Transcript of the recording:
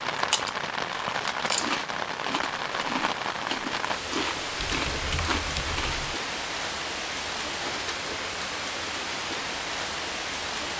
(no speech)